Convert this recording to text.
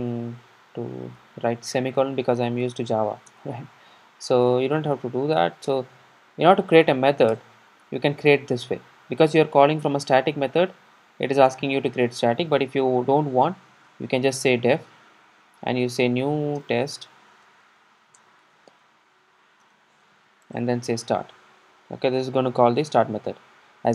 to write semicolon because I'm used to Java, right? So you don't have to do that. So in order to create a method, you can create this way. Because you're calling from a static method, it is asking you to create static. But if you don't want, you can just say def and you say new test and then say start. Okay, this is going to call the start method.